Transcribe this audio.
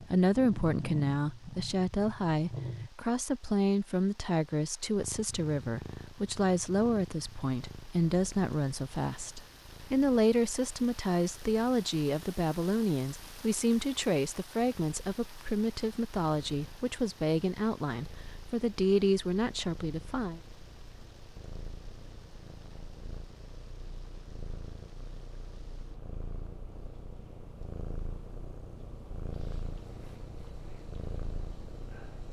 Another important canal, the Shatt el-Hai, crossed the plain from the Tigris to its sister river, which lies lower at this point and does not run so fast. In the later systematized theology of the Babylonians, we seem to trace the fragments of a primitive mythology which was vague in outline, for the deities were not sharply defined.